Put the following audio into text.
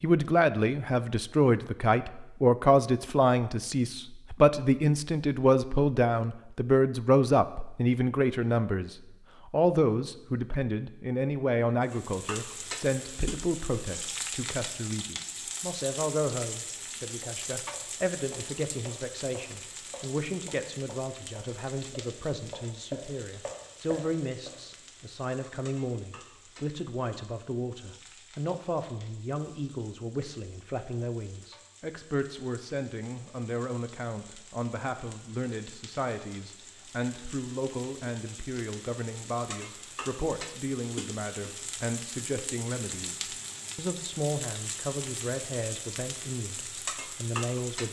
He would gladly have destroyed the kite, or caused its flying to cease, but the instant it was pulled down, the birds rose up in even greater numbers. All those who depended in any way on agriculture sent pitiful protests to Castorides. "Mosev, I'll go home," said Lukashka, evidently forgetting his vexation, and wishing to get some advantage out of having to give a present to his superior. Silvery mists, the sign of coming morning, glittered white above the water, and not far from him young eagles were whistling and flapping their wings. Experts were sending, on their own account, on behalf of learned societies, and through local and imperial governing bodies, reports dealing with the matter and suggesting remedies. Those of the small hands covered with red hairs were bent inward, and the nails were